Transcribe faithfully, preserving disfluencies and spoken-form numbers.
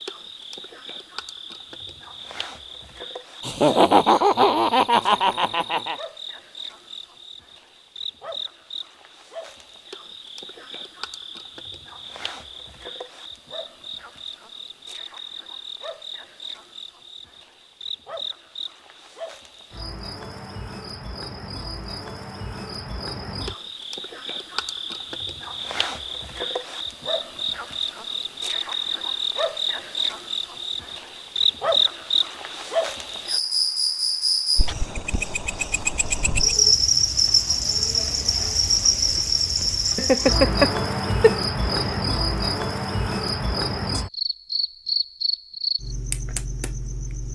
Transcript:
(no speech)